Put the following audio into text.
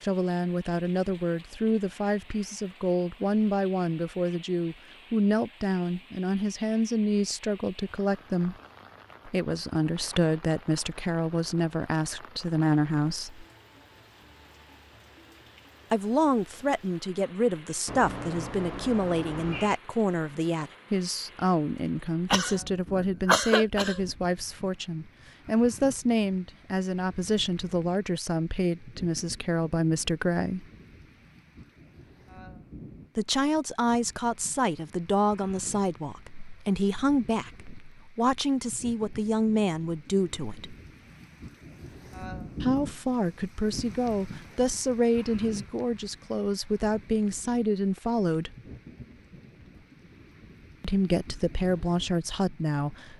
Chauvelin, without another word, threw the 5 pieces of gold one by one before the Jew, who knelt down and on his hands and knees struggled to collect them. It was understood that Mr. Carroll was never asked to the manor house. I've long threatened to get rid of the stuff that has been accumulating in that corner of the attic. His own income consisted of what had been saved out of his wife's fortune, and was thus named as in opposition to the larger sum paid to Mrs. Carroll by Mr. Gray. The child's eyes caught sight of the dog on the sidewalk, and he hung back, watching to see what the young man would do to it. How far could Percy go, thus arrayed in his gorgeous clothes, without being sighted and followed? Let him get to the Père Blanchard's hut now,